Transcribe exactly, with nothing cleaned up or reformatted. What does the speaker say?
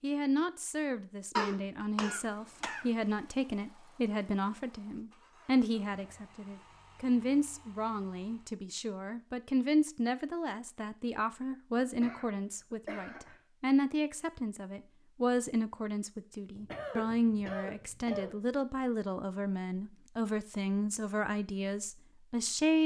He had not served this mandate on himself. He had not taken it. It had been offered to him, and he had accepted it. Convinced wrongly, to be sure, but convinced nevertheless that the offer was in accordance with right, and that the acceptance of it was in accordance with duty. Drawing nearer, extended little by little over men, over things, over ideas, a shade